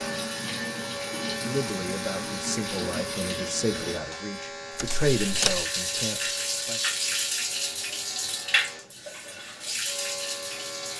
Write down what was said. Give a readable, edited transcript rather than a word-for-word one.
Liberally about his simple life when it is safely out of reach, betrayed themselves in camp.